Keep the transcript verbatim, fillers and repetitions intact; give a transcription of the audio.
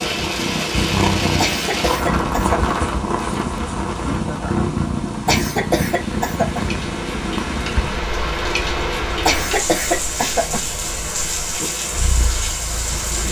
(no speech)